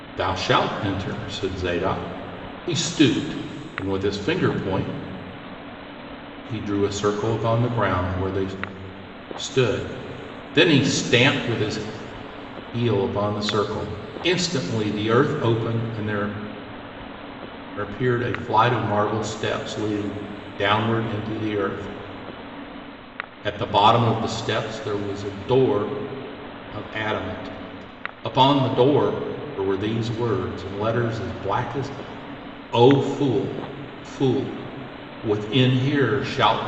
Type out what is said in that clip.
"Thou shalt enter," said Zadok. He stooped, and with his finger point, he drew a circle upon the ground where they stood. Then he stamped with his heel upon the circle. Instantly the earth opened, and there appeared a flight of marble steps leading downward into the earth. At the bottom of the steps there was a door of adamant. Upon the door there were these words in letters as black as, "O fool, fool, within here shalt